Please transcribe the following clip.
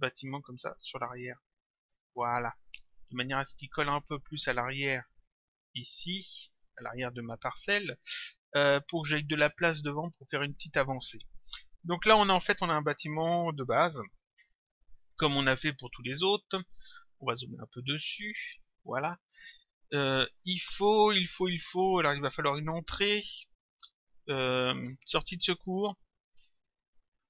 bâtiment comme ça sur l'arrière. Voilà. De manière à ce qu'il colle un peu plus à l'arrière, ici, à l'arrière de ma parcelle, pour que j'aie de la place devant pour faire une petite avancée. Donc là, on a un bâtiment de base, comme on a fait pour tous les autres. On va zoomer un peu dessus. Voilà. Alors il va falloir une entrée, sortie de secours.